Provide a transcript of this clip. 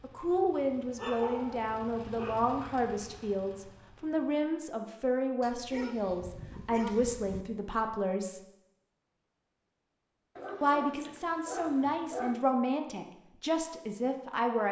A cool wind was blowing down over the long harvest fields from the rims of firry western hills and whistling through the poplars. "Why, because it sounds so nice and romantic, just as if I were